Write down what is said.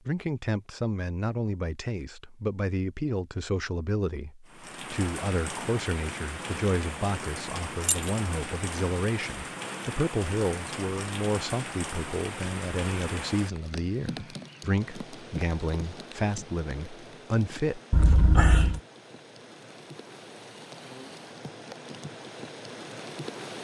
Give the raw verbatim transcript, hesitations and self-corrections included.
Drinking tempts some men not only by taste, but by the appeal to social ability. To other, coarser natures, the joys of Bacchus offer the one hope of exhilaration. The purple hills were more softly purple than at any other season of the year. Drink, gambling, fast living, unfit.